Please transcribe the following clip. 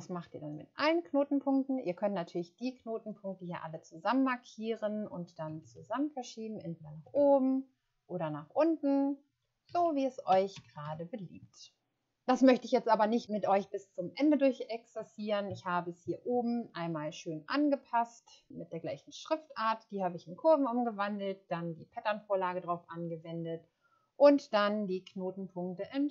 Das macht ihr dann mit allen Knotenpunkten. Ihr könnt natürlich die Knotenpunkte hier alle zusammen markieren und dann zusammen verschieben, entweder nach oben oder nach unten, so wie es euch gerade beliebt. Das möchte ich jetzt aber nicht mit euch bis zum Ende durchexerzieren. Ich habe es hier oben einmal schön angepasst mit der gleichen Schriftart. Die habe ich in Kurven umgewandelt, dann die Patternvorlage drauf angewendet und dann die Knotenpunkte